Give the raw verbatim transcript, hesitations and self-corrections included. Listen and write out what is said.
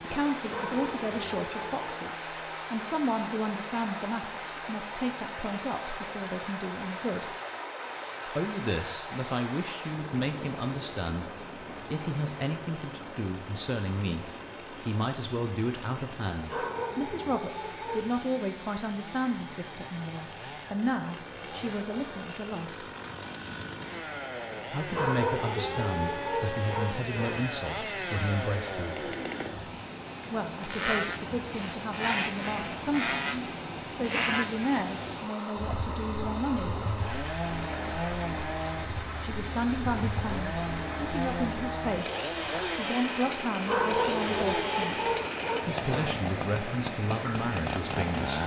The county is altogether short of foxes, and someone who understands the matter must take that point up before they can do any good. Only this, that I wish you would make him understand, if he has anything to do concerning me, he might as well do it out of hand. Missus Roberts did not always quite understand her sister-in-law, and now she was a little at a loss. How could he make her understand that he had intended no insult when he embraced her? Well, I suppose it's a good thing to have land in the market sometimes, so that the millionaires may know what to do with their money. She was standing by his side, looking up into his face, with one gloved hand pressed around the horse's neck. This condition with reference to love and marriage was being discussed.